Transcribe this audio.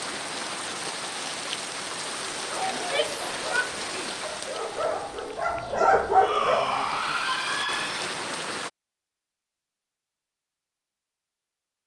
(no speech)